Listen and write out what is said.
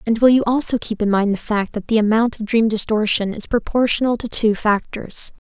And will you also keep in mind the fact that the amount of dream distortion is proportional to 2 factors: